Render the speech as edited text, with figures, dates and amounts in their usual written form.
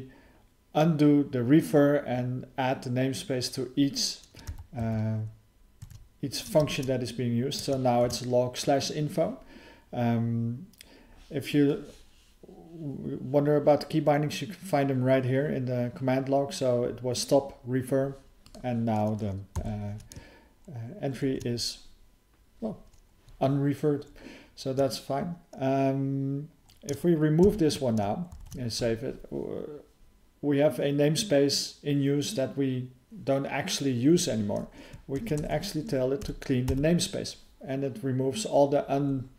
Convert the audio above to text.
undo the refer and add the namespace to each function that is being used. So now it's log/info. If you wonder about the key bindings, you can find them right here in the command log. So it was stop refer, and now the entry is, well, unreferred. So that's fine. If we remove this one now and save it, we have a namespace in use that we don't actually use anymore. We can actually tell it to clean the namespace, and it removes all the